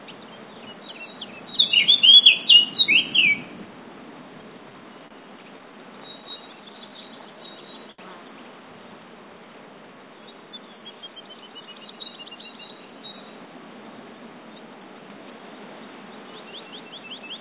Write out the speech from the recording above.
(no speech)